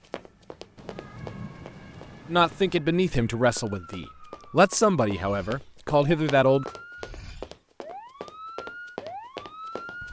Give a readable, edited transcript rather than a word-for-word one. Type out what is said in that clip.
not think it beneath him to wrestle with thee. Let somebody, however, call hither that old...